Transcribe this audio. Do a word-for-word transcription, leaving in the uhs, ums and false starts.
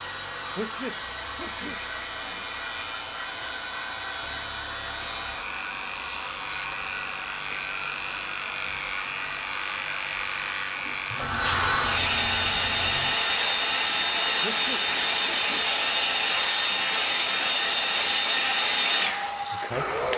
Wirklich, wirklich. Wirklich, wirklich. Okay.